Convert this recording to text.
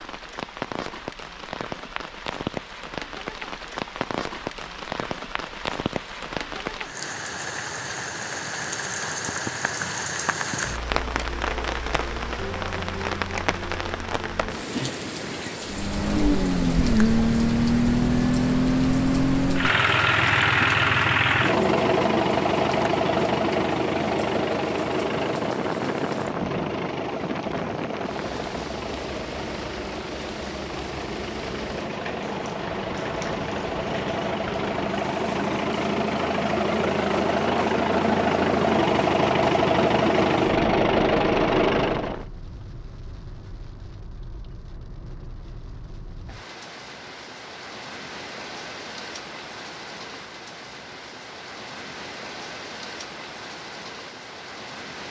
(no speech)